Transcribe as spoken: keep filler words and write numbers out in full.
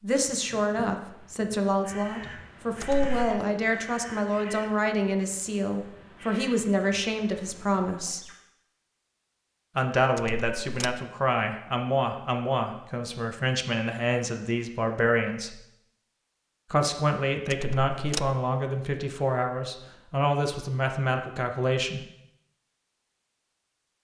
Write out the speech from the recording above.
"This is sure enough," said Sir Launcelot, "for full well I dare trust my lord's own writing and his seal, for he was never ashamed of his promise." Undoubtedly that supernatural cry, "A moi, a moi," comes from a Frenchman in the hands of these barbarians. Consequently, they could not keep on longer than fifty-four hours, and all this was a mathematical calculation.